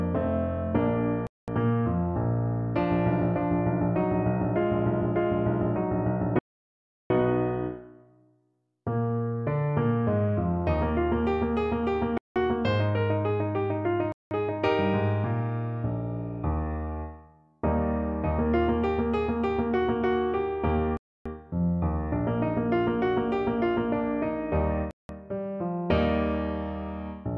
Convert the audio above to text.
(no speech)